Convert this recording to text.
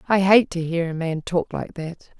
I hate to hear a man talk like that.